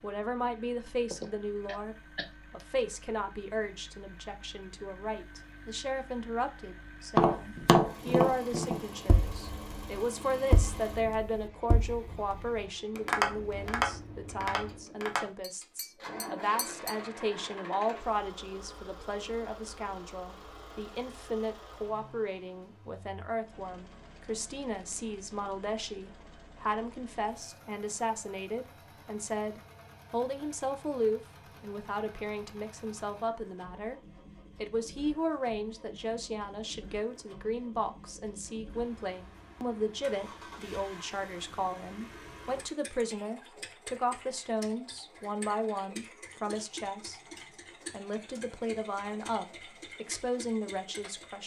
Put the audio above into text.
Whatever might be the face of the new lord, a face cannot be urged in objection to a right. The sheriff interrupted, saying, "Here are the signatures." It was for this that there had been a cordial cooperation between the winds, the tides, and the tempests, a vast agitation of all prodigies for the pleasure of a scoundrel, the infinite cooperating with an earthworm. Christina seized Monaldeschi, had him confessed and assassinated, and said, holding himself aloof, and without appearing to mix himself up in the matter, it was he who arranged that Josiana should go to the Green Box and see Gwynplaine. Of the gibbet, the old charters call him, went to the prisoner, took off the stones, one by one, from his chest, and lifted the plate of iron up, exposing the wretch's crushed